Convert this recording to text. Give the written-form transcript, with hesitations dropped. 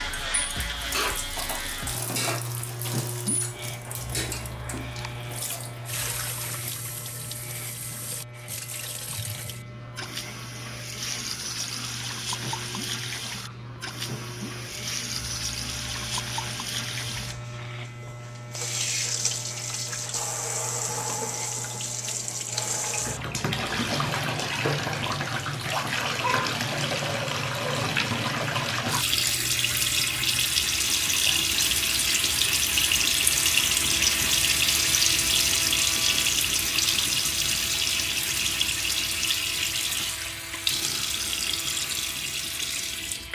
(no speech)